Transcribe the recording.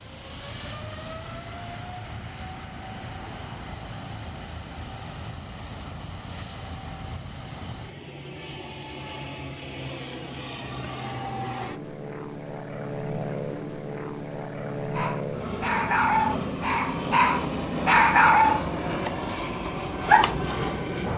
(no speech)